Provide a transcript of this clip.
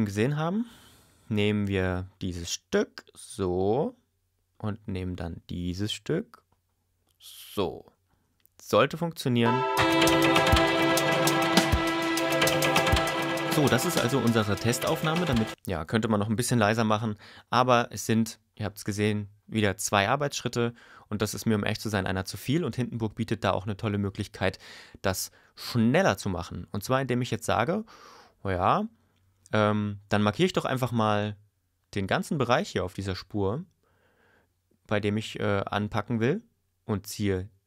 gesehen haben, nehmen wir dieses Stück so und nehmen dann dieses Stück so. Sollte funktionieren. So, das ist also unsere Testaufnahme. Damit, ja, könnte man noch ein bisschen leiser machen, aber es sind, ihr habt es gesehen, wieder 2 Arbeitsschritte und das ist mir, um echt zu sein, einer zu viel und Hindenburg bietet da auch eine tolle Möglichkeit, das schneller zu machen. Und zwar, indem ich jetzt sage, oh ja, dann markiere ich doch einfach mal den ganzen Bereich hier auf dieser Spur, bei dem ich anpacken will und ziehe